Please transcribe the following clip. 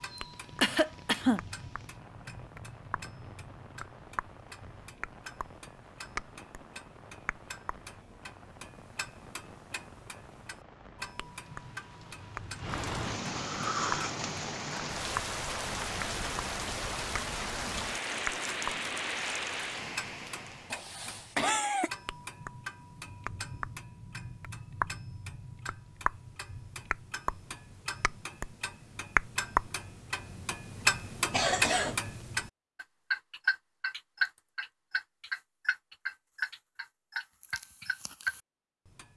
(no speech)